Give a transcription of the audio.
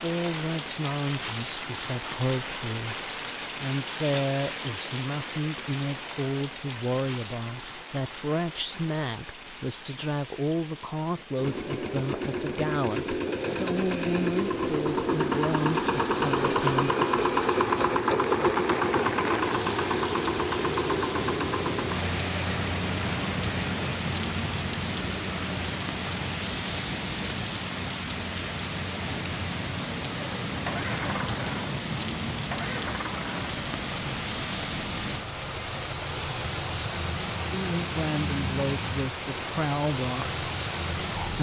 All that's nonsense except hopeful, and there is nothing in it all to worry about. That wretch Snag was to drag all the cartloads of them at a gallop. The old woman called and groaned before him. Brandon Blake with the crowbar.